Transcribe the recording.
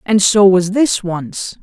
And so was this once.